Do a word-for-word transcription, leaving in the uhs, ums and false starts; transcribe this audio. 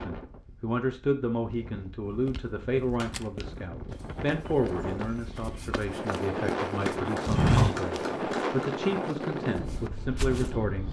who understood the Mohican to allude to the fatal rifle of the scout, bent forward in earnest observation of the effect it might produce on the conqueror, but the chief was content with simply retorting,